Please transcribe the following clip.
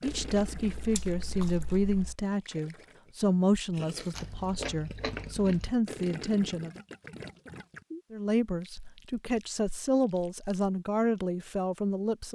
Each dusky figure seemed a breathing statue, so motionless was the posture, so intense the attention of their labors to catch such syllables as unguardedly fell from the lips